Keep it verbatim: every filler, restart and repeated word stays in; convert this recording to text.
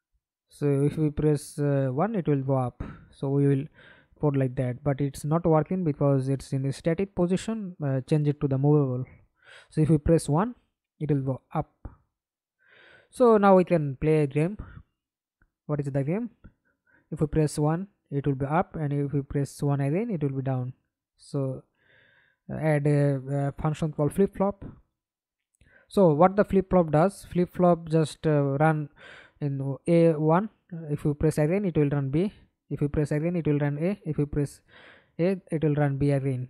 So if we press uh, one, it will go up. So we will put like that, but it's not working because it's in a static position. Uh, change it to the movable. So if we press one, it will go up. So now we can play a game. What is the game? If we press one, it will be up, and if we press one again, it will be down. So uh, add a, a function called flip flop. So what the flip flop does, flip flop just uh, run in A one. If you press again, it will run B. If you press again, it will run A. If you press A, it will run B again.